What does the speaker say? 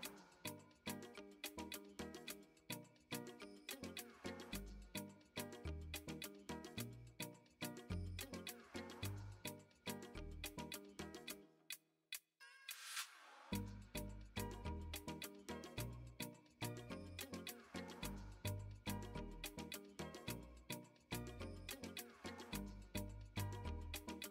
(no speech)